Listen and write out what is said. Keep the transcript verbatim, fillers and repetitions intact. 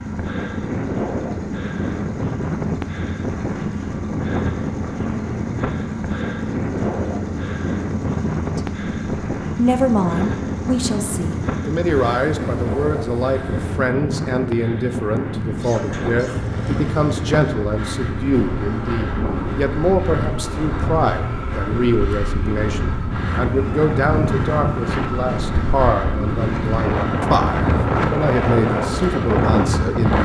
Never mind, we shall see. The committee rise by the words alike of friends and the indifferent to the thought of death. He becomes gentle and subdued indeed, yet more perhaps through pride than real resignation, and would go down to darkness at last, hard and unblinded. Five. When I had made a suitable answer in